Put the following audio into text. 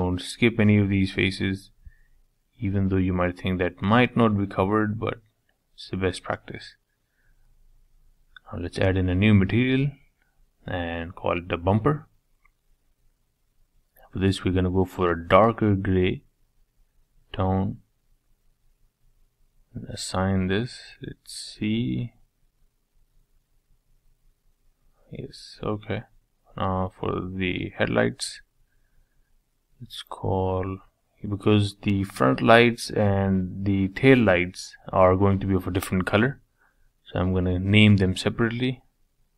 Don't skip any of these faces, even though you might think that might not be covered, but it's the best practice. Now let's add in a new material and call it a bumper. For this we're going to go for a darker gray tone. Assign this, let's see. Yes, okay. Now for the headlights, let's call, because the front lights and the tail lights are going to be of a different color, so I'm going to name them separately.